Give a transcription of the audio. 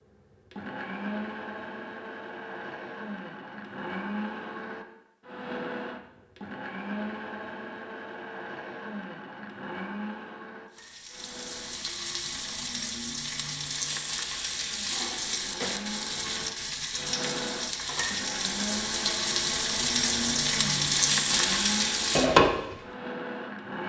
(no speech)